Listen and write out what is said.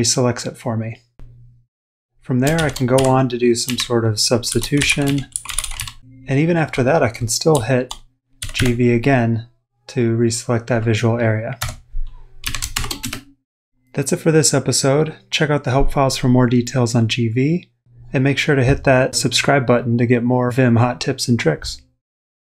selects it for me. From there I can go on to do some sort of substitution, and even after that I can still hit GV again to reselect that visual area. That's it for this episode. Check out the help files for more details on GV, and make sure to hit that subscribe button to get more Vim hot tips and tricks.